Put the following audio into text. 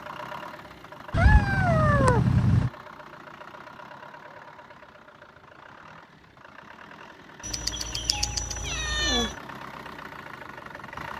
(no speech)